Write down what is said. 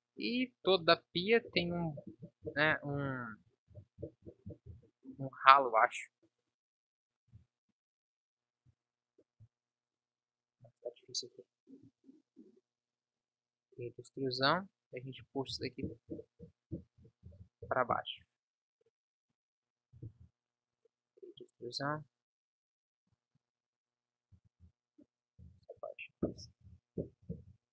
E toda pia tem um, né, um ralo, acho. Tá difícil aqui. Tem extrusão. A gente puxa isso daqui para baixo. Tem extrusão.